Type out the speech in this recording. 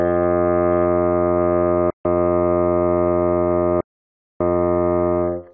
(no speech)